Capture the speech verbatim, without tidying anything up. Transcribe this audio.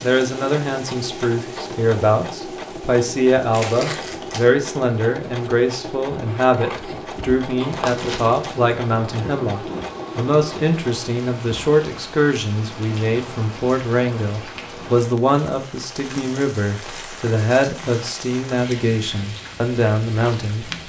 There is another handsome spruce hereabouts, Picea alba, very slender and graceful in habit, drooping at the top like a mountain hemlock. The most interesting of the short excursions we made from Fort Wrangell was the one up the Stigning River to the head of steam navigation, and down the mountain.